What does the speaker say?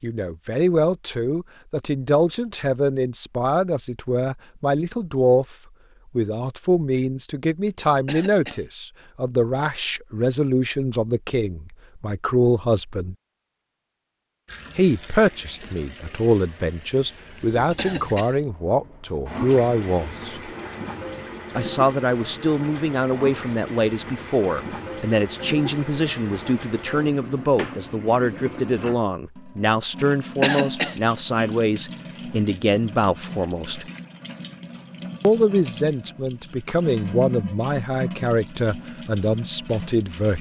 You know very well, too, that indulgent heaven inspired, as it were, my little dwarf with artful means to give me timely notice of the rash resolutions of the king, my cruel husband. He purchased me, at all adventures, without inquiring what or who I was. I saw that I was still moving on away from that light as before, and that its change in position was due to the turning of the boat as the water drifted it along, now stern foremost, now sideways, and again bow foremost. All the resentment becoming one of my high character and unspotted virtue.